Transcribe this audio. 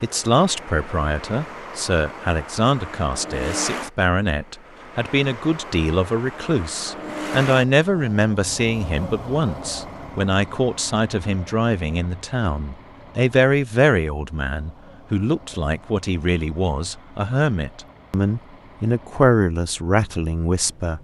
Its last proprietor, Sir Alexander Carstairs, 6th Baronet, had been a good deal of a recluse, and I never remember seeing him but once, when I caught sight of him driving in the town, a very, very old man, who looked like what he really was, a hermit. In a querulous, rattling whisper,